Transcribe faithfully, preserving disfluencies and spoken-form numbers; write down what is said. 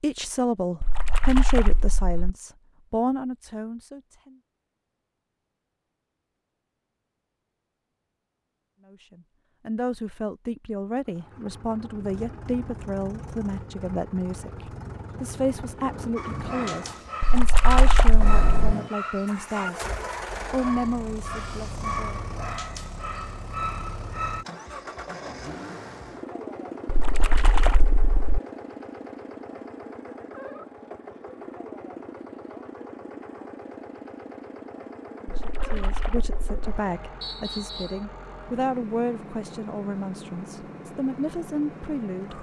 Each syllable penetrated the silence, borne on a tone so tender. Emotion, and those who felt deeply already responded with a yet deeper thrill to the magic of that music. His face was absolutely colorless, and his eyes shone out from it like burning stars. All memories would blossom there. Tears, Richard sent her back, at his bidding, without a word of question or remonstrance. It's the magnificent prelude